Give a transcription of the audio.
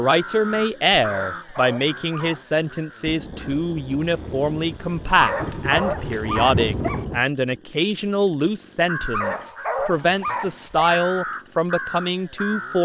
A writer may err by making his sentences too uniformly compact and periodic, and an occasional loose sentence prevents the style from becoming too formal.